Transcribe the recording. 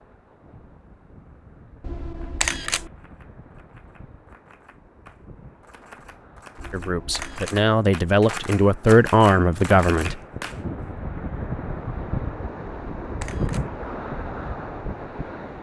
Groups, but now they developed into a third arm of the government.